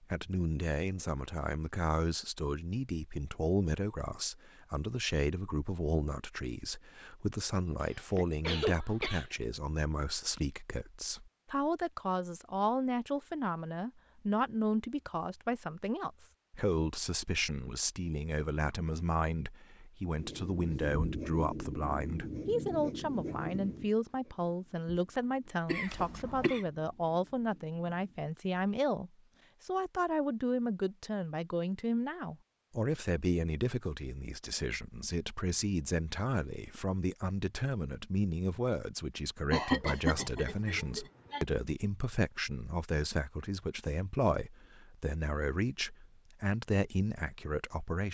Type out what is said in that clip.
At noonday in summer-time the cows stood knee-deep in tall meadow grass under the shade of a group of walnut trees, with the sunlight falling in dappled patches on their mouse-sleek coats. Power that causes all natural phenomena not known to be caused by something else. Cold suspicion was stealing over Latimer's mind. He went to the window and drew up the blind. He's an old chum of mine and feels my pulse and looks at my tongue and talks about the weather all for nothing when I fancy I'm ill. So I thought I would do him a good turn by going to him now. Or if there be any difficulty in these decisions, it proceeds entirely from the undeterminate meaning of words, which is corrected by juster definitions. Consider the imperfection of those faculties which they employ, their narrow reach, and their inaccurate operation.